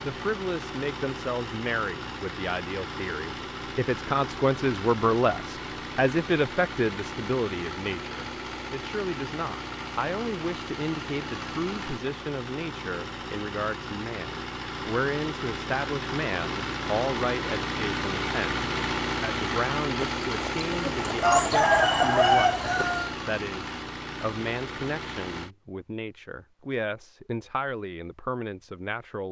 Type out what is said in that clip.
The frivolous make themselves merry with the ideal theory, if its consequences were burlesque, as if it affected the stability of nature. It surely does not. I only wish to indicate the true position of nature in regard to man, wherein to establish man all right education tends, as the ground which to attain is the object of human life, that is, of man's connection with nature. We acquiesce entirely in the permanence of natural